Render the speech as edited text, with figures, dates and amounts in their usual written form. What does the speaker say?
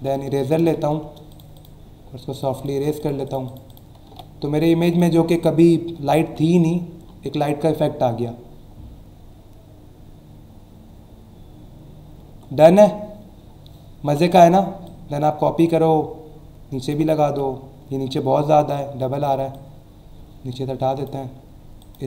Then eraser लेता हूँ और उसको सॉफ्टली इरेज कर लेता हूँ। तो मेरे इमेज में जो कि कभी लाइट थी ही नहीं, एक लाइट का इफेक्ट आ गया। डन है, मज़े का है ना। देन आप कॉपी करो, नीचे भी लगा दो। ये नीचे बहुत ज़्यादा है, डबल आ रहा है, नीचे से हटा देते हैं।